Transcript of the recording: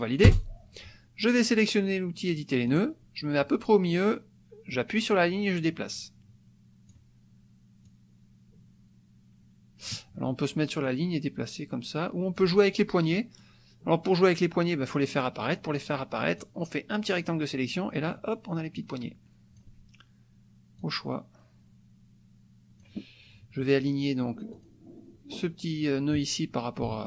Valider. Je vais sélectionner l'outil éditer les nœuds. Je me mets à peu près au milieu. J'appuie sur la ligne et je déplace. Alors on peut se mettre sur la ligne et déplacer comme ça. Ou on peut jouer avec les poignets. Alors pour jouer avec les poignées, il faut les faire apparaître. Pour les faire apparaître, on fait un petit rectangle de sélection. Et là, hop, on a les petites poignées. Au choix. Je vais aligner donc ce petit nœud ici par rapport